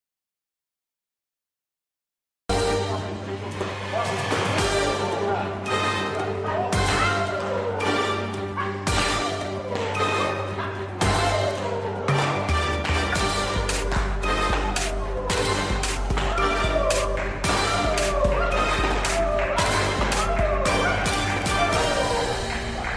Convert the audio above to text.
(no speech)